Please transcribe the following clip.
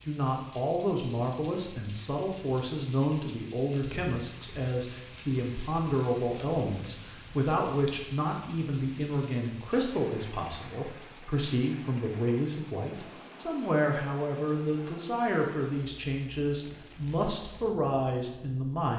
Do not all those marvelous and subtle forces known to the older chemists as the imponderable elements, without which not even the inorganic crystal is possible, proceed from the rays of light? Somewhere, however, the desire for these changes must arise in the mind.